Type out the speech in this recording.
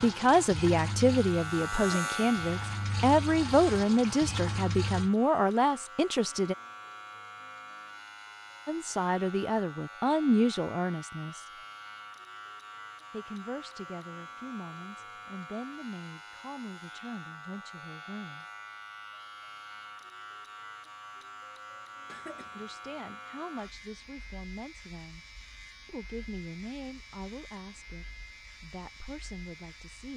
Because of the activity of the opposing candidates, every voter in the district had become more or less interested in one side or the other with unusual earnestness. They conversed together a few moments, and then the maid calmly returned and went to her room. Understand how much this reform meant to them. You will give me your name, I will ask if that person would like to see